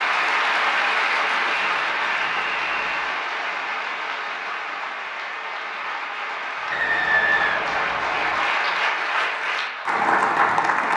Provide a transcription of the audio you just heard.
(no speech)